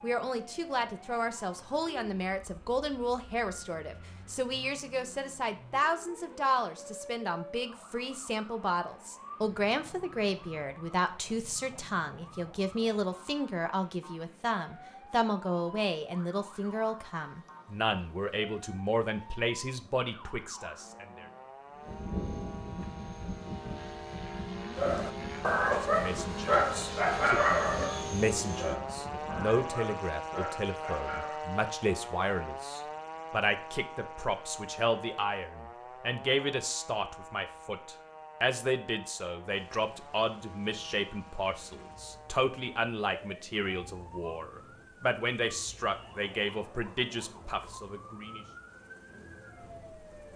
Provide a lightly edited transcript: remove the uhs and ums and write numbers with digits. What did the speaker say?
We are only too glad to throw ourselves wholly on the merits of Golden Rule Hair Restorative, so we years ago set aside thousands of dollars to spend on big free sample bottles. Well, Graham for the gray beard, without tooths or tongue, if you'll give me a little finger, I'll give you a thumb. Thumb'll go away and little finger'll come. None were able to more than place his body twixt us and their... Messengers. No telegraph or telephone, much less wireless. But I kicked the props which held the iron, and gave it a start with my foot. As they did so, they dropped odd, misshapen parcels, totally unlike materials of war. But when they struck, they gave off prodigious puffs of a greenish...